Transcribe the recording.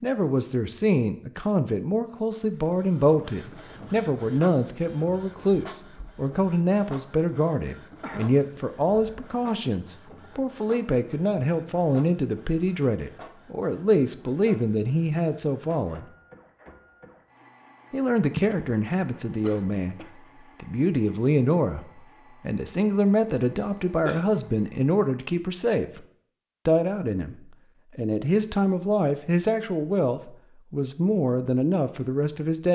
Never was there seen a convent more closely barred and bolted. Never were nuns kept more recluse, or golden apples better guarded. And yet, for all his precautions, poor Felipe could not help falling into the pit he dreaded, or at least believing that he had so fallen. He learned the character and habits of the old man, the beauty of Leonora, and the singular method adopted by her husband in order to keep her safe, died out in him. And at his time of life, his actual wealth was more than enough for the rest of his days.